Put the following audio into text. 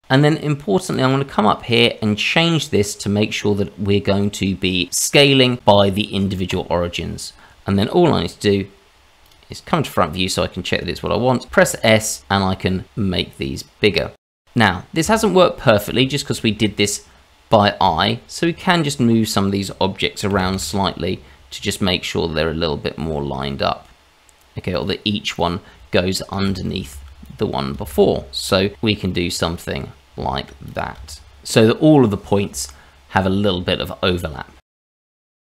And then importantly, I'm going to come up here and change this to make sure that we're going to be scaling by the individual origins. And then all I need to do is come to front view so I can check that it's what I want, press S, and I can make these bigger. Now, this hasn't worked perfectly just because we did this by eye, so we can just move some of these objects around slightly to just make sure they're a little bit more lined up. Okay, or that each one goes underneath the one before. So we can do something like that, so that all of the points have a little bit of overlap.